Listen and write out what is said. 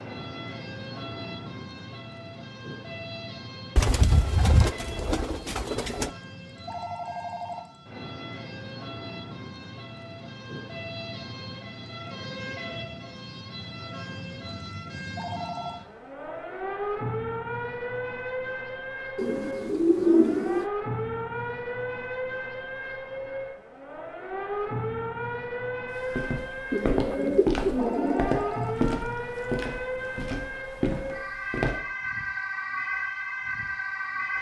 (no speech)